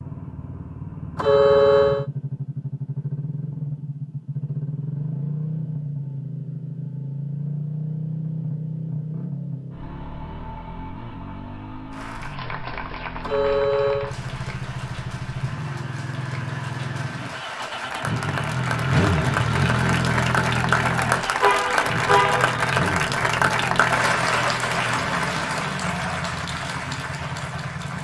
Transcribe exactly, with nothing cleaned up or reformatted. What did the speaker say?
(no speech)